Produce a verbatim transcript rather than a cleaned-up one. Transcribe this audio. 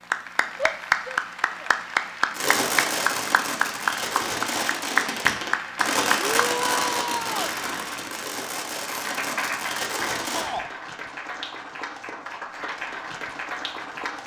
(no speech)